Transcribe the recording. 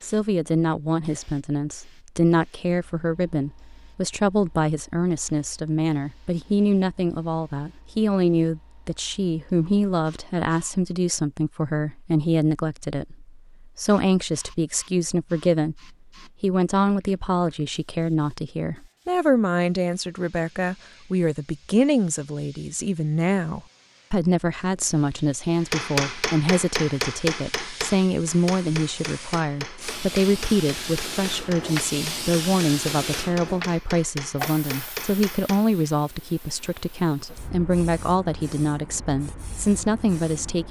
Sylvia did not want his penitence, did not care for her ribbon, was troubled by his earnestness of manner, but he knew nothing of all that. He only knew that she, whom he loved, had asked him to do something for her, and he had neglected it. So anxious to be excused and forgiven, he went on with the apology she cared not to hear. "Never mind," answered Rebecca. "We are the beginnings of ladies, even now." Had never had so much in his hands before, and hesitated to take it, saying it was more than he should require. But they repeated, with fresh urgency, their warnings about the terrible high prices of London, till he could only resolve to keep a strict account, and bring back all that he did not expend, since nothing but his taking